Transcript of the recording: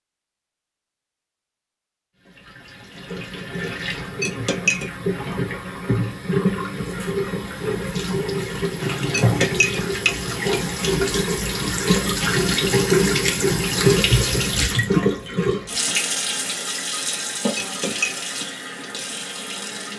(no speech)